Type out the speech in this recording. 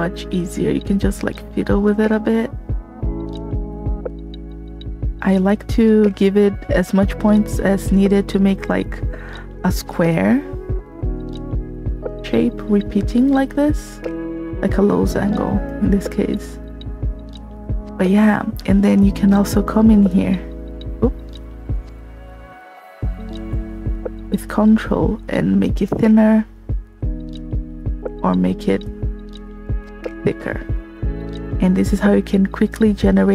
much easier. You can just like fiddle with it a bit. I like to give it as much points as needed to make like a square shape repeating like this, like a losangle in this case. But yeah, and then you can also come in here with control and make it thinner or make it thicker. And this is how you can quickly generate